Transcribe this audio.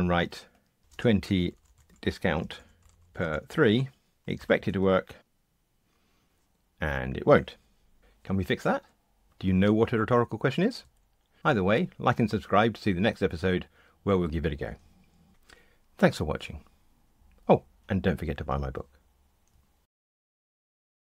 and write 20 discount per 3, expect it to work, and it won't. Can we fix that? Do you know what a rhetorical question is? Either way, like and subscribe to see the next episode where we'll give it a go. Thanks for watching. Oh, and don't forget to buy my book.